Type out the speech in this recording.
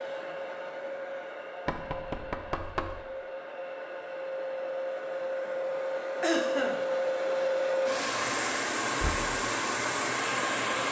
(no speech)